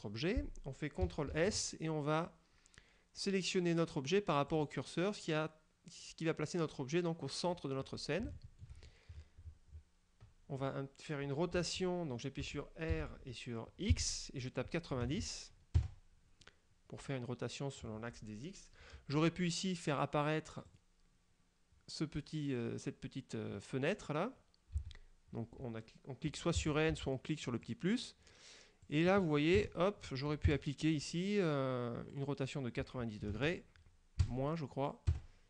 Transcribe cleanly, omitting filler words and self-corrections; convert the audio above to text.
objet, on fait CTRL S et on va sélectionner notre objet par rapport au curseur, ce qui va placer notre objet donc au centre de notre scène. On va faire une rotation, donc j'appuie sur R et sur X et je tape 90 pour faire une rotation selon l'axe des X. J'aurais pu ici faire apparaître cette petite fenêtre là. Donc on clique soit sur N, soit on clique sur le petit plus. Et là, vous voyez, hop, j'aurais pu appliquer ici une rotation de 90 degrés, moins je crois.